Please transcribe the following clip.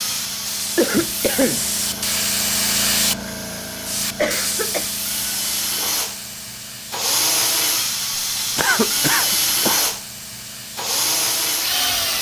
(no speech)